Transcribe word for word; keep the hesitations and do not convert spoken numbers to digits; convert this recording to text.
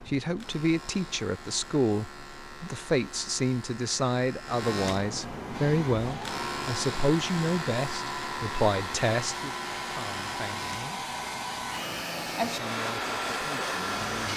She'd hoped to be a teacher at the school. The fates seemed to decide otherwise. "Very well, I suppose you know best," replied Tess with calm abandonment.